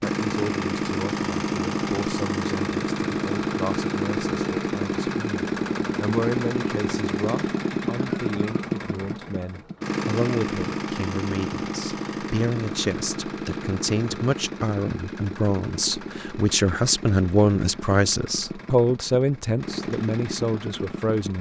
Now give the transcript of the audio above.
These orderlies to automatically bore some resemblance to the old class of nurses that I described, and were in many cases rough, unfeeling, ignorant men. Along with him came the maidens, bearing a chest that contained much iron and bronze, which her husband had won as prizes. Cold so intense that many soldiers were frozen